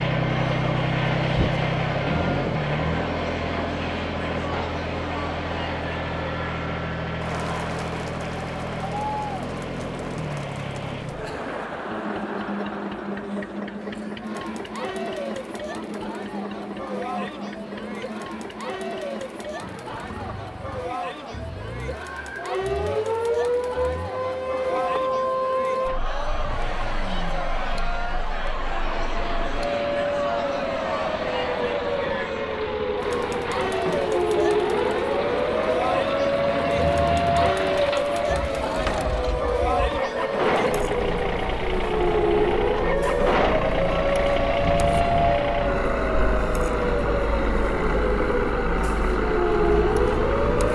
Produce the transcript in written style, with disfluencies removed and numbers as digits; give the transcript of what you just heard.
(no speech)